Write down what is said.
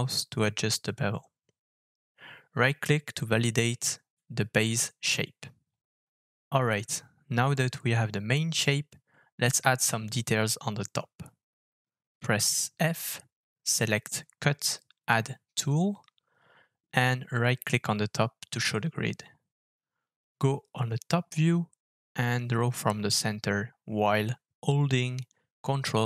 mouse to adjust the bevel. Right-click to validate the base shape. Alright, now that we have the main shape, let's add some details on the top. Press F, select Cut, Add Tool, and right-click on the top to show the grid. Go on the top view and draw from the center while holding Ctrl